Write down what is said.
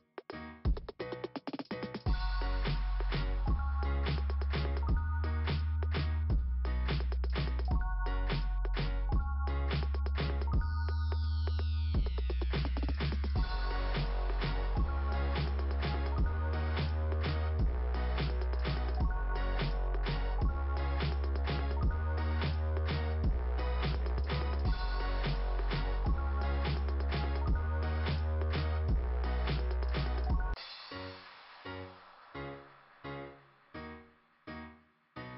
(no speech)